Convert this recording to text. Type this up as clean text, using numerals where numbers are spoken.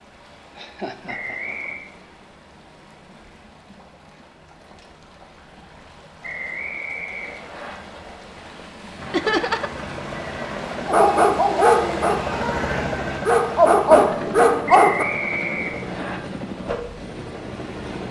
(no speech)